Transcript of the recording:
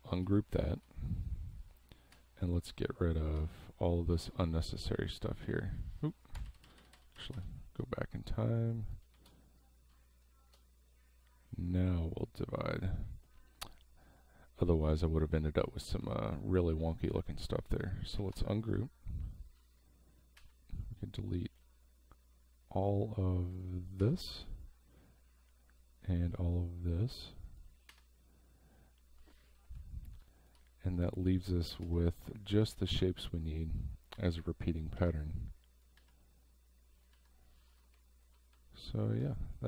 ungroup that. And let's get rid of all of this unnecessary stuff here. Oop. Actually, go back in time. Now we'll divide. Otherwise I would have ended up with some really wonky looking stuff there. So let's ungroup. We can delete all of this and all of this. And that leaves us with just the shapes we need as a repeating pattern. So yeah.